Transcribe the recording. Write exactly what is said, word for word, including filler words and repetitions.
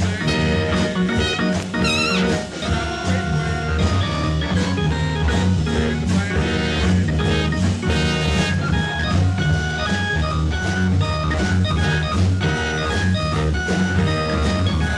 (no speech)